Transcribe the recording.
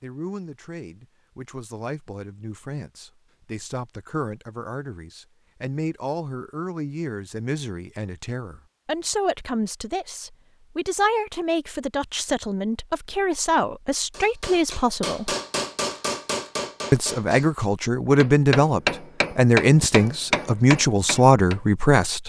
They ruined the trade, which was the lifeblood of New France. They stopped the current of her arteries, and made all her early years a misery and a terror. And so it comes to this. We desire to make for the Dutch settlement of Curaçao as straightly as possible. Methods of agriculture would have been developed, and their instincts of mutual slaughter repressed.